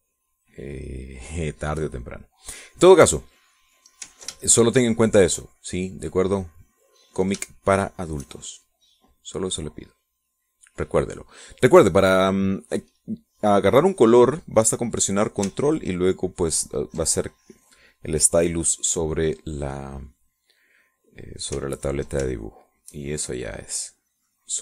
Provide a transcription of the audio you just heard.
tarde o temprano. En todo caso, solo tengan en cuenta eso, ¿sí? ¿De acuerdo? Cómic para adultos. Solo eso le pido. Recuérdelo. Recuerde, para agarrar un color, basta con presionar control y luego pues va a ser el stylus sobre la tableta de dibujo. Y eso ya es.